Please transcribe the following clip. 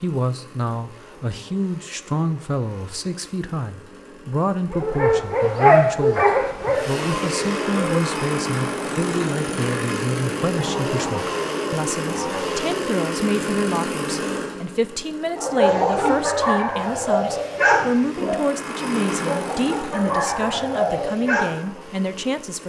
He was now a huge, strong fellow of 6 feet high, broad in proportion and round shoulders, but with a silken voice face and a curly light hair that gave him quite a sheepish look. Lessons. 10 girls made for their lockers, and 15 minutes later the first team and the subs were moving towards the gymnasium, deep in the discussion of the coming game and their chances for